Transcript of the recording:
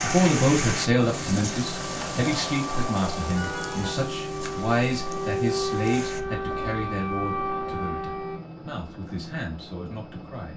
Before the boat had sailed up to Memphis, heavy sleep had mastered him, in such wise that his slaves had to carry their lord to the litter, mouth with his hand so as not to cry.